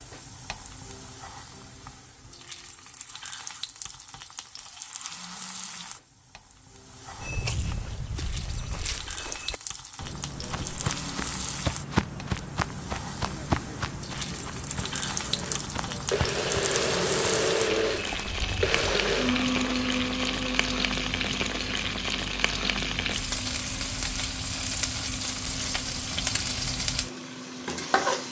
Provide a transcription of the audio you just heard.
(no speech)